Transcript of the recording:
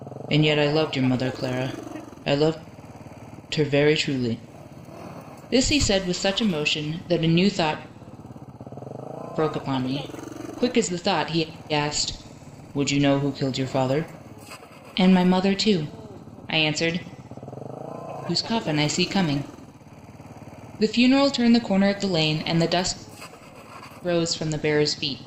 And yet I loved your mother, Clara. I loved her very truly. This he said with such emotion that a new thought broke upon me. Quick as the thought, he asked, "Would you know who killed your father?" "And my mother, too," I answered, "whose coffin I see coming." The funeral turned the corner of the lane, and the dust rose from the bearer's feet.